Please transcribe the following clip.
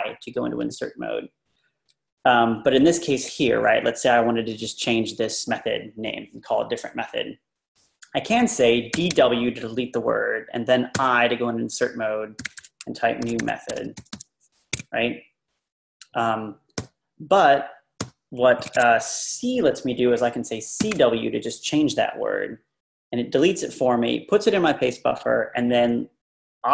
to go into insert mode. But in this case here, right, let's say I wanted to just change this method name and call it a different method. I can say DW to delete the word, and then I to go into insert mode and type new method, right? But what C lets me do is I can say CW to just change that word, and it deletes it for me, puts it in my paste buffer, and then